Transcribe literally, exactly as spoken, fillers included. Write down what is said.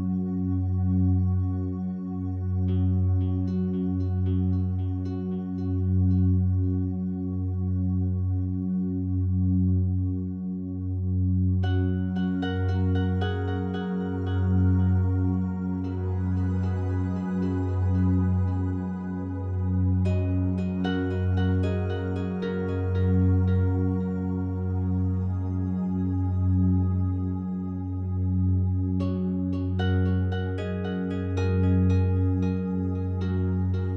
(no speech)